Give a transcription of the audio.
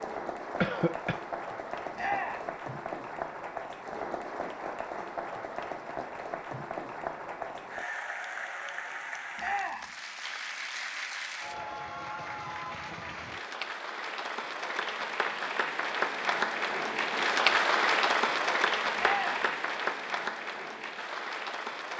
(no speech)